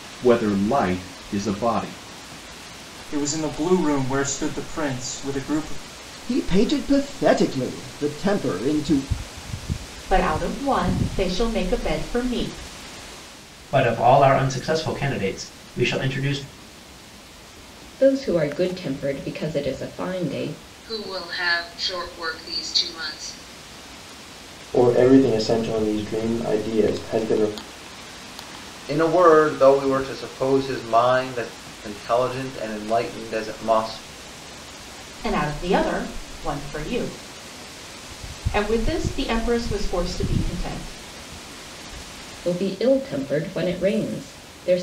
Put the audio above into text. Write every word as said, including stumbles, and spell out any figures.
whether light is a body. It was in the blue room where stood the prince with a group of... He painted pathetically the temper into... But out of one they shall make a bed for me. But of all our unsuccessful candidates, we shall introduce... Those who are good-tempered because it is a fine day. Who will have short work these two months. Or everything essential in these dream ideas has been... In a word, though we were to suppose his mind as intelligent and enlightened as it must. And out of the other, one for you. And with this the Empress was forced to be content. Will be ill-tempered when it rains.